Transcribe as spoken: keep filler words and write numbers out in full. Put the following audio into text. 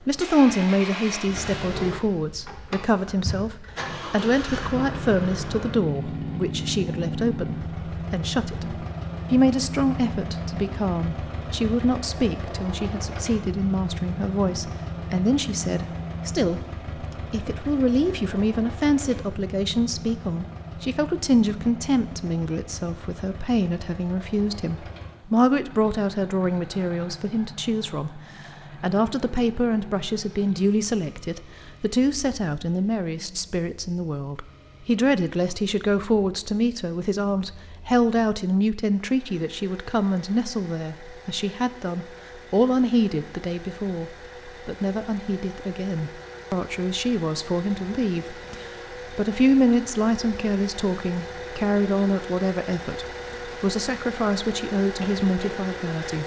Mister Thornton made a hasty step or two forwards, recovered himself, and went with quiet firmness to the door, which she had left open, and shut it. He made a strong effort to be calm. She would not speak till she had succeeded in mastering her voice, and then she said, "Still, if it will relieve you from even a fancied obligation, speak on." She felt a tinge of contempt mingle itself with her pain at having refused him. Margaret brought out her drawing materials for him to choose from, and after the paper and brushes had been duly selected, the two set out in the merriest spirits in the world. He dreaded lest he should go forwards to meet her, with his arms held out in mute entreaty that she would come and nestle there, as she had done, all unheeded the day before, but never unheeded again, archer as she was for him to leave. But a few minutes' light and careless talking, carried on at whatever effort, was a sacrifice which he owed to his mortified vanity.